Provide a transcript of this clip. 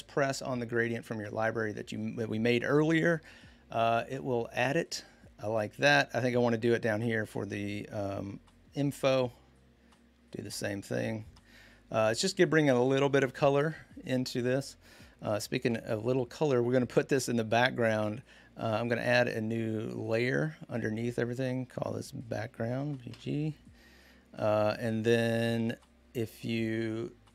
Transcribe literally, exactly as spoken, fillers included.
press on the gradient from your library that you that we made earlier, uh, it will add it. I like that. I think I want to do it down here for the um, info. Do the same thing. Uh, it's just going to bring a little bit of color into this. Uh, speaking of little color, we're going to put this in the background. Uh, I'm going to add a new layer underneath everything. Call this background, B G. Uh, and then if you